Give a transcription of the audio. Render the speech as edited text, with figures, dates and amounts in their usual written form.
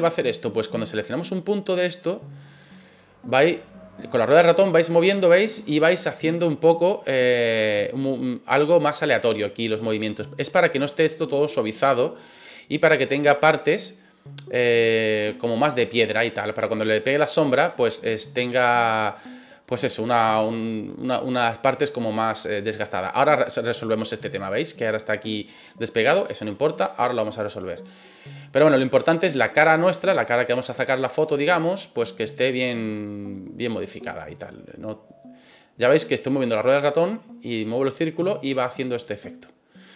va a hacer esto? Pues cuando seleccionamos un punto de esto, vais, con la rueda de ratón vais moviendo, ¿veis? Y vais haciendo un poco algo más aleatorio aquí los movimientos. Es para que no esté esto todo suavizado y para que tenga partes como más de piedra y tal. Para cuando le pegue la sombra, pues tenga... Pues eso, unas partes como más desgastadas. Ahora resolvemos este tema, ¿veis? Que ahora está aquí despegado, eso no importa, ahora lo vamos a resolver. Pero bueno, lo importante es la cara nuestra, la cara que vamos a sacar la foto, digamos, pues que esté bien modificada y tal, ¿no? Ya veis que estoy moviendo la rueda del ratón y muevo el círculo y va haciendo este efecto.